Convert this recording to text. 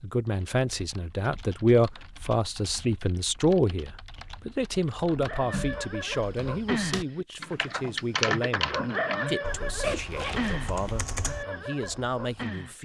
The good man fancies, no doubt, that we are fast asleep in the straw here. But let him hold up our feet to be shod, and he will see which foot it is we go lame on. Fit to associate with your father, and he is now making you feel